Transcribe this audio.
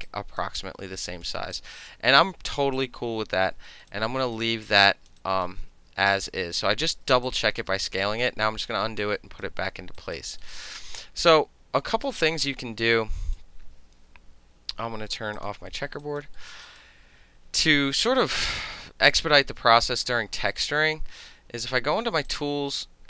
like approximately the same size, and I'm totally cool with that, and I'm going to leave that as is. So I just double check it by scaling it. Now I'm just going to undo it and put it back into place. So a couple things you can do. I'm going to turn off my checkerboard to sort of expedite the process during texturing is if I go into my tools